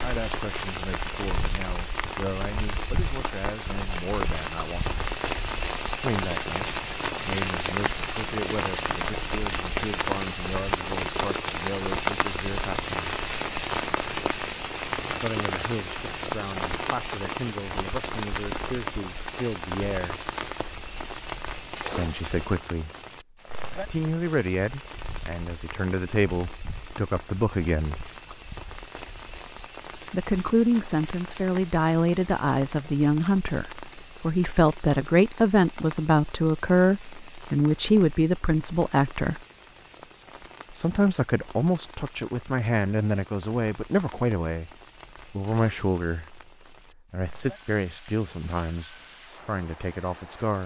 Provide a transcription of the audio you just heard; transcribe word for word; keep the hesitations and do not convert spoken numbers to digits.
I'd asked questions in there before, but now, well, I knew what his work as and more than I wanted. Came back night. Made the most appropriate weather for the brick fields and field farms and yards as well as parts of the railroad bridges here at Hopkins. Cutting of the hills, six ground, and the clash of their kindles and the rustling of their spears filled the air. Then she said quickly, "That tea nearly ready, Ed?" And as he turned to the table, he took up the book again. The concluding sentence fairly dilated the eyes of the young hunter, for he felt that a great event was about to occur, in which he would be the principal actor. Sometimes I could almost touch it with my hand, and then it goes away, but never quite away, over my shoulder. And I sit very still sometimes, trying to take it off its guard.